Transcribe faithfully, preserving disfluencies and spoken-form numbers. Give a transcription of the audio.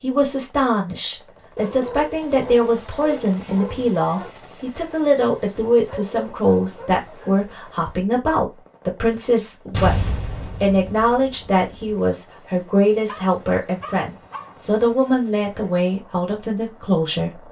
He was astonished, and suspecting that there was poison in the pilaw, he took a little and threw it to some crows that were hopping about. The princess wept and acknowledged that he was her greatest helper and friend. So the woman led the way out of the enclosure